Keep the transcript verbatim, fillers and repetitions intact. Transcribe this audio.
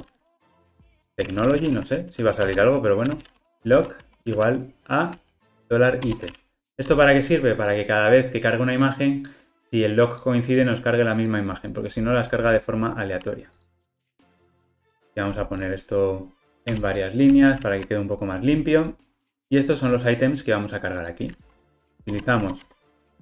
Technology, no sé si va a salir algo, pero bueno. Log igual a $it. ¿Esto para qué sirve? Para que cada vez que cargue una imagen, si el log coincide, nos cargue la misma imagen, porque si no las carga de forma aleatoria. Y vamos a poner esto en varias líneas para que quede un poco más limpio. Y estos son los ítems que vamos a cargar aquí. Utilizamos